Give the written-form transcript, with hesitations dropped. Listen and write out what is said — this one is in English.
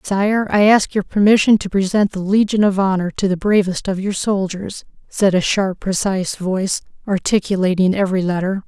"Sire, I ask your permission to present the Legion of Honor to the bravest of your soldiers," said a sharp, precise voice, articulating every letter.